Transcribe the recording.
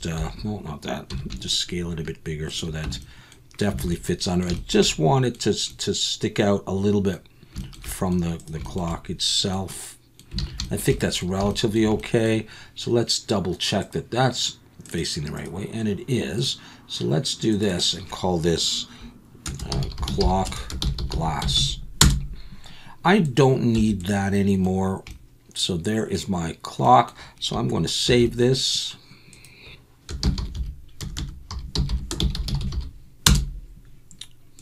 well, not that, just scale it a bit bigger so that definitely fits under. I just want it to stick out a little bit from the clock itself. I think that's relatively okay. So let's double check that that's facing the right way, and it is. So let's do this and call this clock glass. I don't need that anymore. So there is my clock. So I'm going to save this.